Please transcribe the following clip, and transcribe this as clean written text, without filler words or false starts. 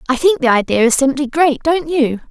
I think the idea is simply great, don't you?